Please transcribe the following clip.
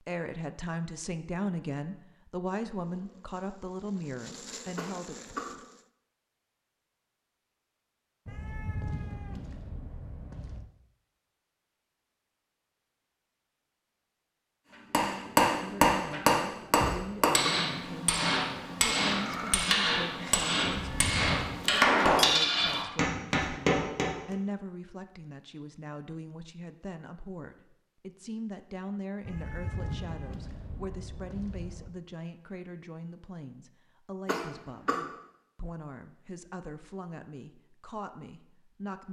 Ere it had time to sink down again, the wise woman caught up the little mirror and held it. And never reflecting that she was now doing what she had then abhorred. It seemed that down there in the earthlit shadows, where the spreading base of the giant crater joined the plains, a light was bubbling. One arm, his other flung at me, caught me, knocked me